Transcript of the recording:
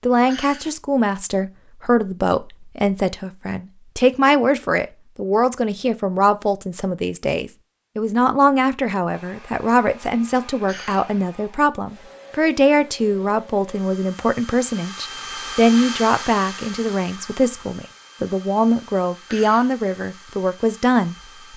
The Lancaster schoolmaster heard of the boat and said to a friend, "Take my word for it, the world's going to hear from Rob Fulton some of these days." It was not long after, however, that Robert set himself to work out another problem. For a day or two, Rob Fulton was an important personage. Then he dropped back into the ranks with his schoolmate. At the Walnut Grove beyond the river, the work was done.